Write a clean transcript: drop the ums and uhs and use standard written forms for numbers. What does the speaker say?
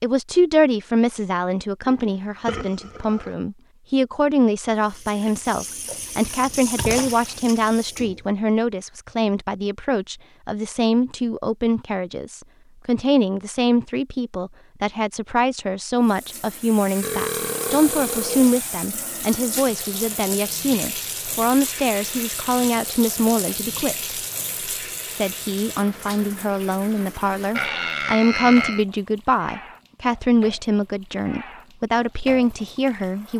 It was too dirty for Mrs. Allen to accompany her husband to the pump room. He accordingly set off by himself, and Catherine had barely watched him down the street when her notice was claimed by the approach of the same 2 open carriages, containing the same 3 people that had surprised her so much a few mornings back. Donnthorpe was soon with them, and his voice was with them yet sooner, for on the stairs he was calling out to Miss Morland to be quick. Said he, on finding her alone in the parlour, "I am come to bid you good-bye." Catherine wished him a good journey. Without appearing to hear her, he